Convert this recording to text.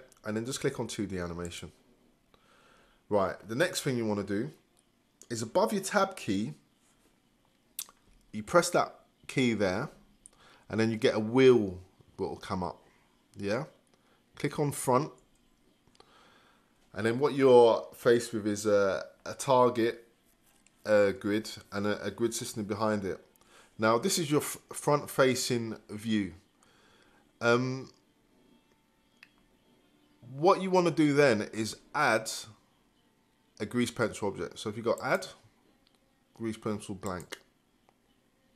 and then just click on 2D animation. Right, the next thing you want to do is above your tab key, you press that key there, and then you get a wheel that will come up. Yeah? Click on front, and then what you're faced with is a target grid and a grid system behind it. Now this is your front facing view. What you want to do then is add a grease pencil object. So if you got add, grease pencil blank.